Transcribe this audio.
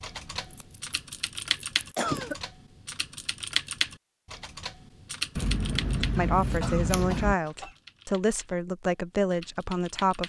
might offer to his only child, till Lisford looked like a village upon the top of